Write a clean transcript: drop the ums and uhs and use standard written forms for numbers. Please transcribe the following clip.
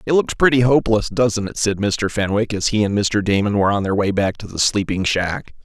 "It looks pretty hopeless, doesn't it?" said Mr. Fenwick as he and Mr. Damon were on their way back to the sleeping shack.